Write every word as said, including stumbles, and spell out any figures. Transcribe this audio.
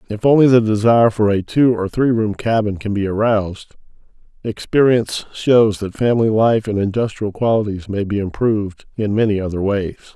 If only the desire for a two- or three-room cabin can be aroused, experience shows that family life and industrial qualities may be improved in many other ways.